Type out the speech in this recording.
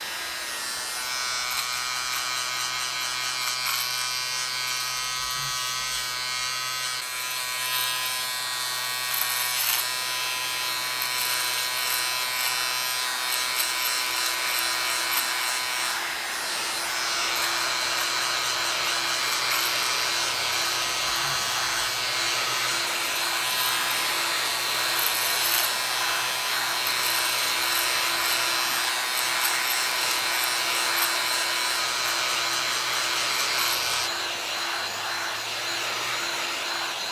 (no speech)